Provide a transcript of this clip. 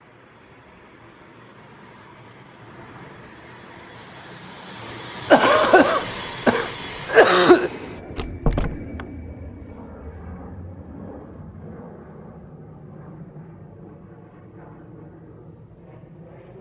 (no speech)